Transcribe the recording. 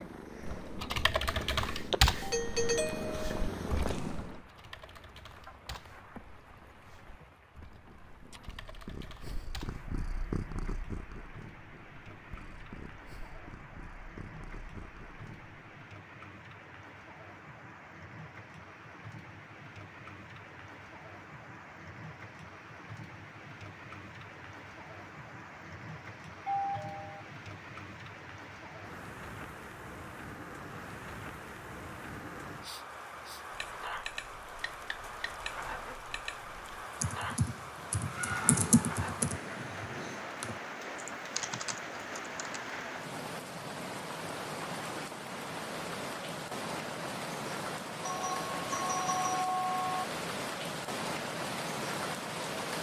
(no speech)